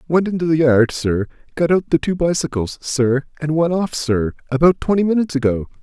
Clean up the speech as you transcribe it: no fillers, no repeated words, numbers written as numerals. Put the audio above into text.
Went into the yard, sir. Got out the 2 bicycles, sir, and went off, sir, about 20 minutes ago.